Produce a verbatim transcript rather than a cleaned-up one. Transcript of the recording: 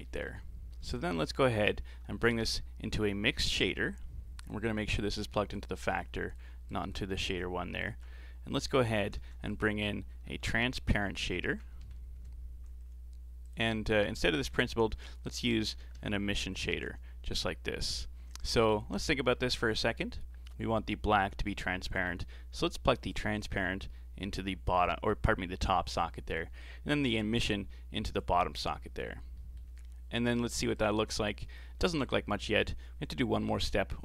right there. So then let's go ahead and bring this into a mixed shader. We're going to make sure this is plugged into the factor, not into the shader one there. And let's go ahead and bring in a transparent shader. And uh, instead of this principled, let's use an emission shader, just like this. So let's think about this for a second. We want the black to be transparent, so let's plug the transparent into the bottom, or pardon me, the top socket there, and then the emission into the bottom socket there. And then let's see what that looks like. It doesn't look like much yet. We have to do one more step